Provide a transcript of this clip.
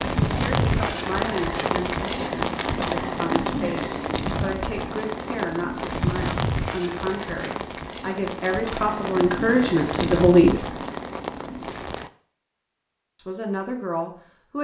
Here's God's violence and viciousness of this honest faith. But I take good care not to smile. On the contrary, I give every possible encouragement to the belief. Was another girl who